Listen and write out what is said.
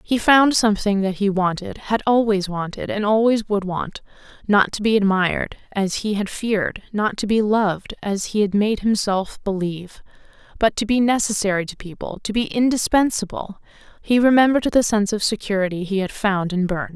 He found something that he wanted, had always wanted, and always would want, not to be admired, as he had feared, not to be loved, as he had made himself believe, but to be necessary to people, to be indispensable. He remembered the sense of security he had found in Byrne.